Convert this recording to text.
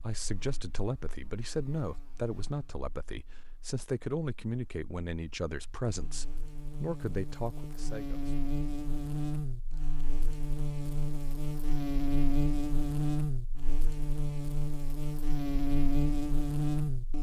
I suggested telepathy, but he said no, that it was not telepathy, since they could only communicate when in each other's presence, nor could they talk with the Sagos.